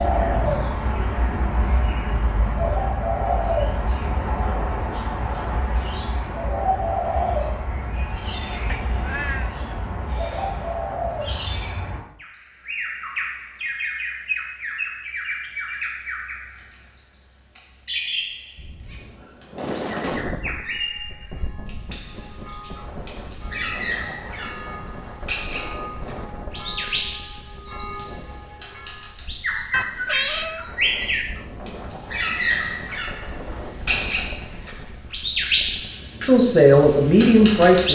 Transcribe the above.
Sale, a medium price